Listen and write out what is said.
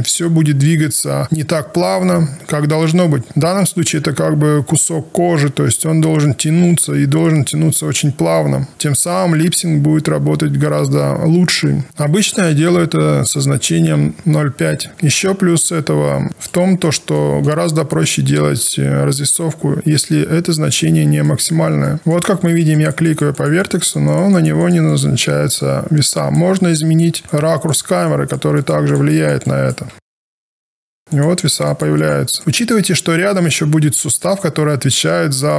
все будет двигаться не так плавно, как должно быть. В данном случае это как бы кусок кожи, то есть он должен тянуться и должен тянуться очень плавно. Тем самым липсинг будет работать гораздо лучше. Обычно я делаю это со значением 0,5. Еще плюс этого в том, что гораздо проще делать разрисовку, если это значение не максимальное. Вот как мы видим, я кликаю по вертексу, но на него не назначаются веса. Можно изменить ракурс камеры, который также влияет на это. И вот веса появляются. Учитывайте, что рядом еще будет сустав, который отвечает за